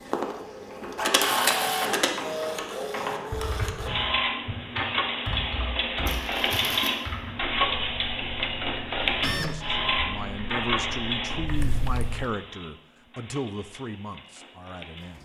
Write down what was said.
My endeavors to retrieve my character until the 3 months are at an end.